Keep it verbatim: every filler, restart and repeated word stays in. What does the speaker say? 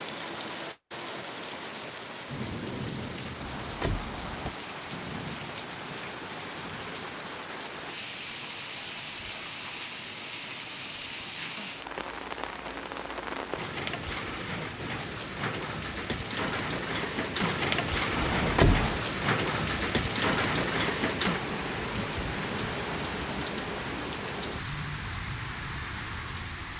(no speech)